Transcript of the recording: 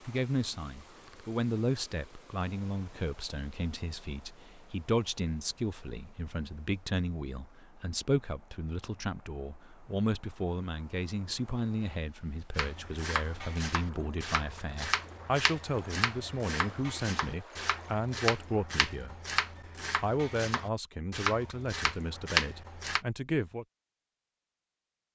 He gave no sign, but when the low step gliding along the curbstone came to his feet, he dodged in skilfully in front of the big turning wheel, and spoke up through the little trap-door almost before the man gazing supinely ahead from his perch was aware of having been boarded by a fare. "I shall tell him this morning who sent me, and what brought me here. I will then ask him to write a letter to Mr. Bennet, and to give what